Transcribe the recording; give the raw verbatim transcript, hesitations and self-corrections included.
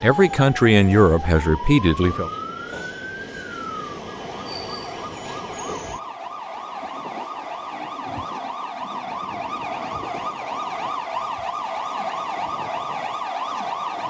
Every country in Europe has repeatedly felt